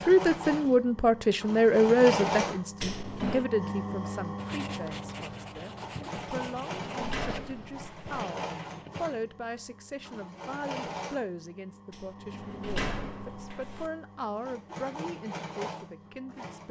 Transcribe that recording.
Through the thin wooden partition there arose at that instant, evidently from some creature in Scott's ear, a prolonged and prodigious howl, followed by a succession of violent blows against the partition wall, but for an hour of brotherly intercourse with a kindred spirit